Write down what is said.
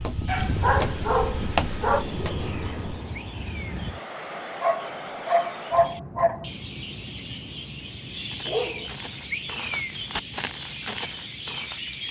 (no speech)